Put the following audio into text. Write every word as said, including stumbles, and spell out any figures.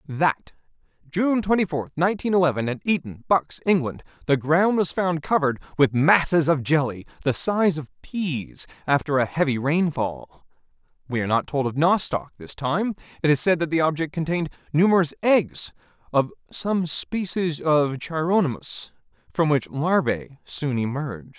That. June twenty-fourth, nineteen eleven, at Eton, Bucks, England, the ground was found covered with masses of jelly the size of peas after a heavy rainfall. We are not told of nostoc this time. It is said that the object contained numerous eggs of some species of Chironomus, from which larvae soon emerged.